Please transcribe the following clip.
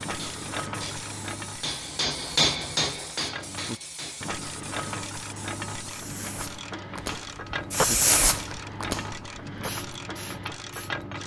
(no speech)